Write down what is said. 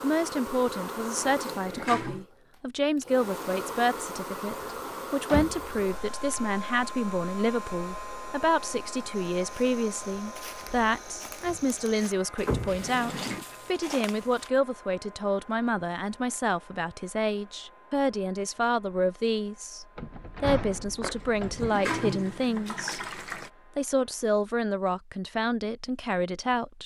Most important was a certified copy of James Gilverthwaite's birth certificate, which went to prove that this man had been born in Liverpool about 62 years previously. That, as Mr. Lindsay was quick to point out, fitted in with what Gilverthwaite had told my mother and myself about his age. Purdy and his father were of these. Their business was to bring to light hidden things. They sought silver in the rock and found it and carried it out.